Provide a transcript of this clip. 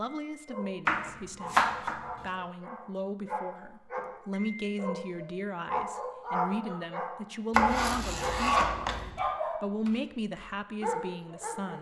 Loveliest of maidens, he stammered, bowing low before her. Let me gaze into your dear eyes, and read in them that you will no longer please me, but will make me the happiest being the sun